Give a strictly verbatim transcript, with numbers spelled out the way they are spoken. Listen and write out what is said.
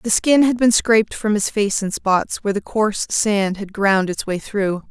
The skin had been scraped from his face in spots where the coarse sand had ground its way through.